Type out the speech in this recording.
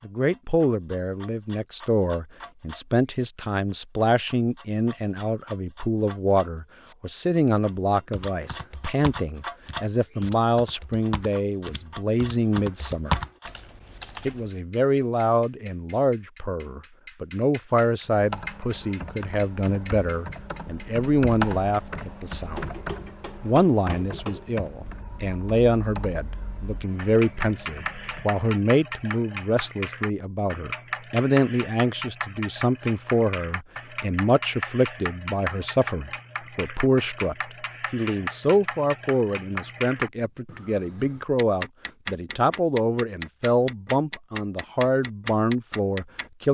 The great polar bear lived next door, and spent his time splashing in and out of a pool of water, or sitting on a block of ice, panting, as if the mild spring day was blazing midsummer. It was a very loud and large purr, but no fireside pussy could have done it better, and every one laughed at the sound. One lioness was ill, and lay on her bed, looking very pensive, while her mate moved restlessly about her, evidently anxious to do something for her, and much afflicted by her suffering. For poor Strut, he leaned so far forward in his frantic effort to get a big crow out that he toppled over and fell bump on the hard barn floor, killing